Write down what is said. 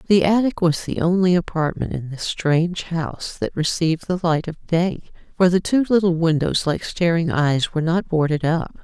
The attic was the only apartment in this strange house that received the light of day, for the 2 little windows like staring eyes were not boarded up.